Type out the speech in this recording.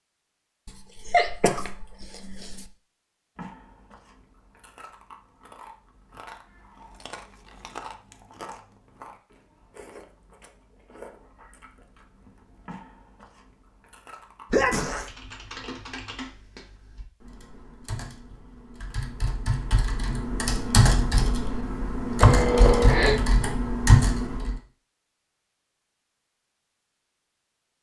(no speech)